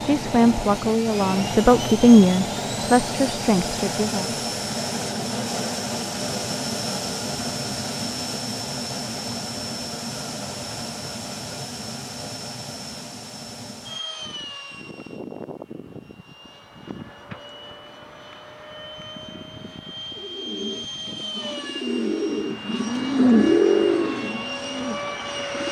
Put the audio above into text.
She swam pluckily along, the boat keeping near, lest her strength should give out.